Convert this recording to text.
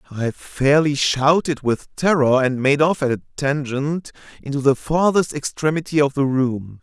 I fairly shouted with terror and made off at a tangent into the farthest extremity of the room.